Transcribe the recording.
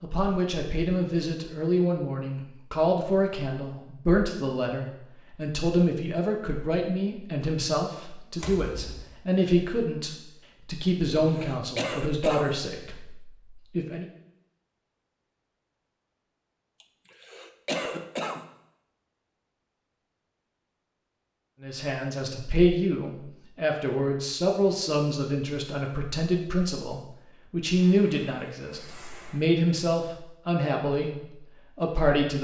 Upon which I paid him a visit early one morning, called for a candle, burnt the letter, and told him if he ever could write me and himself, to do it, and if he couldn't, to keep his own counsel for his daughter's sake. If any... in his hands as to pay you, afterwards, several sums of interest on a pretended principal, which he knew did not exist, made himself, unhappily, a party to the